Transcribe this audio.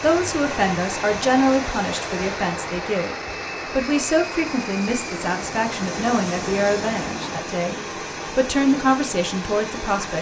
Those who offend us are generally punished for the offence they give, but we so frequently miss the satisfaction of knowing that we are avenged that day, but turn the conversation towards the prospect